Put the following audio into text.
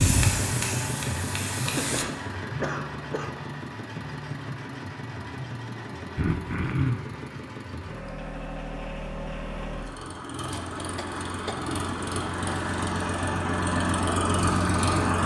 (no speech)